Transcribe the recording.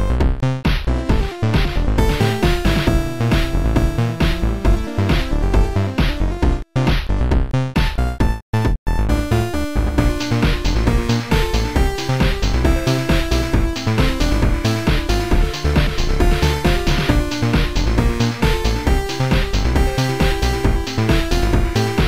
(no speech)